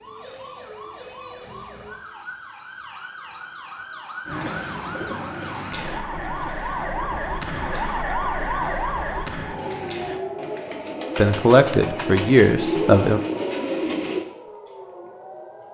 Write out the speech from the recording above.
Been collected for years of